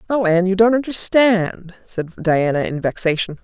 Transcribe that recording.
"Oh, Anne, you don't understand," said Diana in vexation.